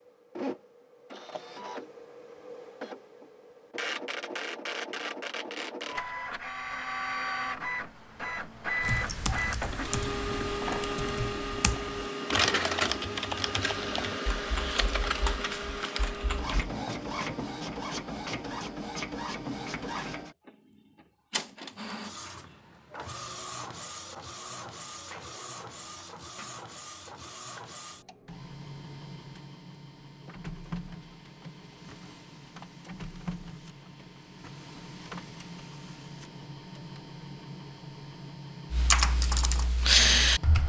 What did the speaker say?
(no speech)